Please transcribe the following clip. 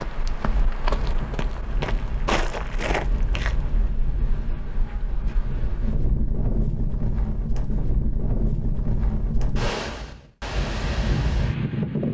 (no speech)